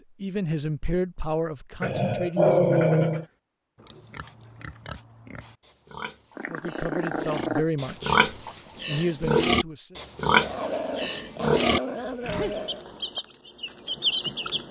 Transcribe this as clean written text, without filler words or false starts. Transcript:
even his impaired power of concentrating his memory has recovered itself very much, and he has been able to assist.